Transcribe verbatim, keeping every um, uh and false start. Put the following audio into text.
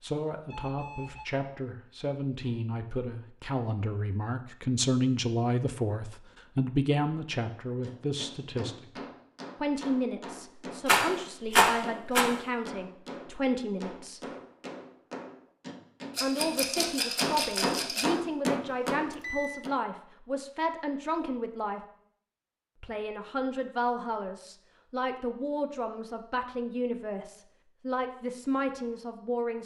So at the top of chapter seventeen, I put a calendar remark concerning July the fourth and began the chapter with this statistic. Twenty minutes. Subconsciously, I had gone counting. Twenty minutes. And all the city was throbbing, beating with a gigantic pulse of life, was fed and drunken with life, playing a hundred Valhallas, like the war drums of battling universe, like the smitings of warring